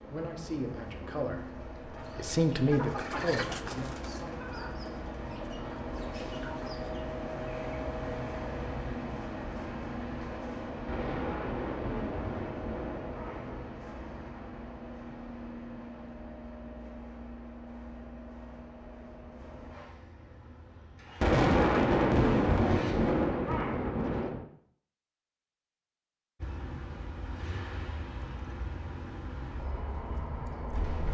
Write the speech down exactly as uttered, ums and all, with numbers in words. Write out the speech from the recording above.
When I see a patch of color, it seemed to me that the color is not the same.